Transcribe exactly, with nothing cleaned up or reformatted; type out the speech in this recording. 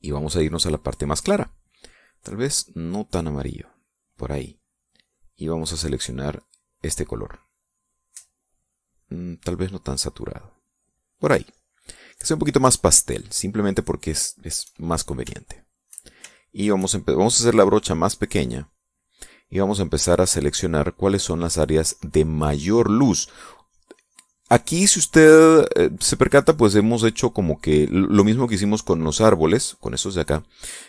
Y vamos a irnos a la parte más clara. Tal vez no tan amarillo. Por ahí. Y vamos a seleccionar este color. Mm, tal vez no tan saturado. Por ahí. Que sea un poquito más pastel. Simplemente porque es, es más conveniente. Y vamos a, vamos a hacer la brocha más pequeña. Y vamos a empezar a seleccionar cuáles son las áreas de mayor luz. Aquí, si usted eh, se percata, pues hemos hecho como que lo mismo que hicimos con los árboles, con esos de acá.